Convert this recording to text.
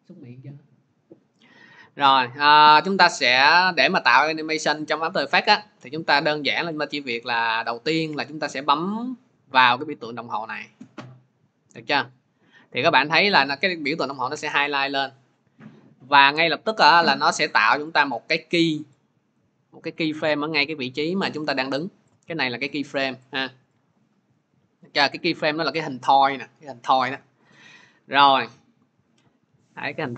xúc miệng cho. Rồi chúng ta sẽ để mà tạo animation trong After Effects á, thì chúng ta đơn giản là chỉ việc là đầu tiên là chúng ta sẽ bấm vào cái biểu tượng đồng hồ này, được chưa? Thì các bạn thấy là cái biểu tượng đồng hồ nó sẽ highlight lên và ngay lập tức là nó sẽ tạo chúng ta một cái keyframe ở ngay cái vị trí mà chúng ta đang đứng. Cái này là cái keyframe ha. Cái keyframe đó là cái hình thoi nè, cái hình thoi đó. Rồi. Đấy, cái hình